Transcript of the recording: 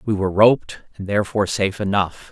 We were roped and therefore safe enough.